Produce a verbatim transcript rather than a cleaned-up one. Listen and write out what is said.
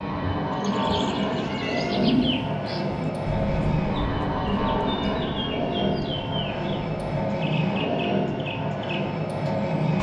(no speech)